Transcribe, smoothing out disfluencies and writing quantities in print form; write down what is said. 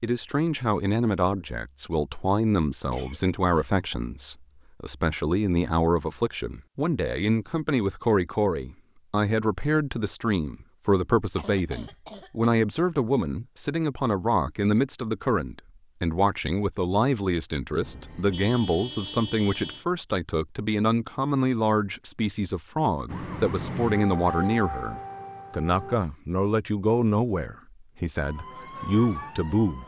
It is strange how inanimate objects will twine themselves into our affections, especially in the hour of affliction. One day, in company with Kori Kori, I had repaired to the stream for the purpose of bathing, when I observed a woman sitting upon a rock in the midst of the current, and watching with the liveliest interest the gambols of something which at first I took to be an uncommonly large species of frog that was sporting in the water near her. "Kanaka no let you go nowhere," he said. "You taboo."